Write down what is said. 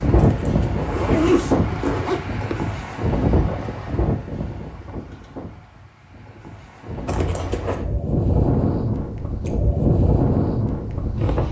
(no speech)